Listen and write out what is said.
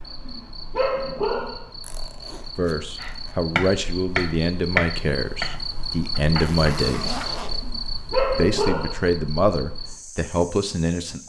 Verse, how wretched will be the end of my cares, the end of my days. Basically betrayed the mother, the helpless and innocent